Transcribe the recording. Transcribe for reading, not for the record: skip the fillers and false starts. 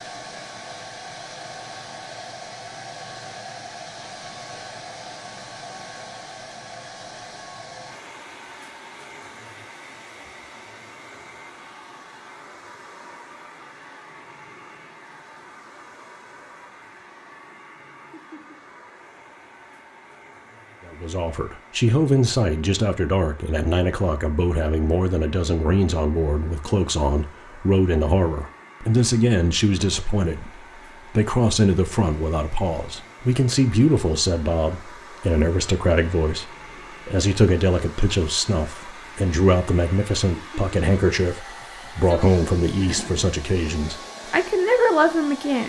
Was offered. She hove in sight just after dark, and at 9 o'clock a boat having more than a dozen Marines on board with cloaks on rode into harbor. And this again she was disappointed. They crossed into the front without a pause. "We can see beautiful," said Bob, in an aristocratic voice, as he took a delicate pinch of snuff and drew out the magnificent pocket handkerchief brought home from the East for such occasions. "I could never love him again.